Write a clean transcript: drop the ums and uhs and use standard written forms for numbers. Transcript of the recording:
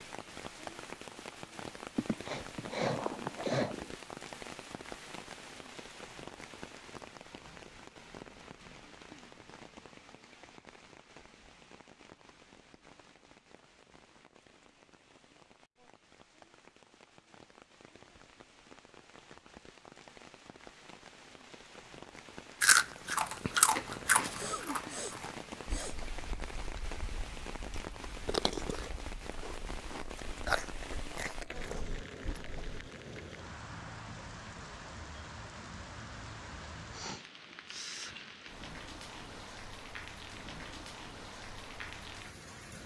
(no speech)